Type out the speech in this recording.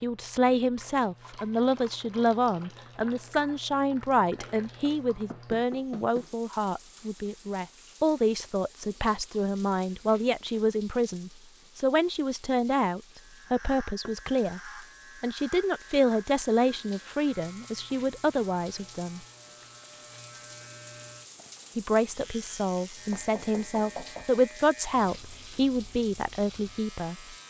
He would slay himself, and the lovers should love on, and the sun shine bright, and he with his burning woeful heart would be at rest. All these thoughts had passed through her mind while yet she was in prison; so when she was turned out, her purpose was clear, and she did not feel her desolation of freedom as she would otherwise have done. He braced up his soul, and said to himself that with God's help he would be that earthly keeper.